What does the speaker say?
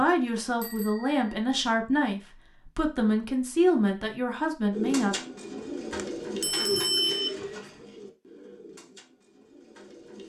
Provide yourself with a lamp and a sharp knife. Put them in concealment that your husband may not...